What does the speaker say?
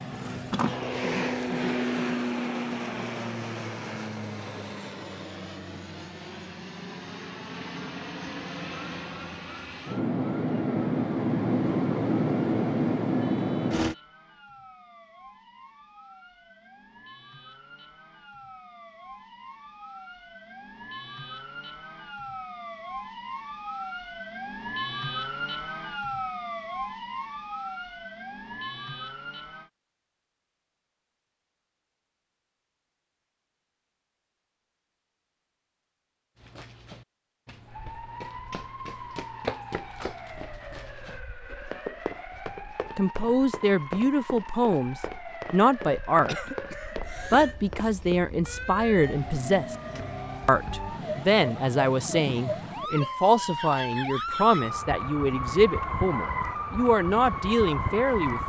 Mhm, mhm, mhm. Compose their beautiful poems not by art, but because they are inspired and possessed art. Then, as I was saying, in falsifying your promise that you would exhibit Homer, you are not dealing fairly with